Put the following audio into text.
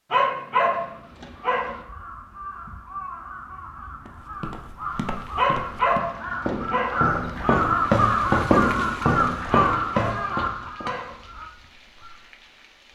(no speech)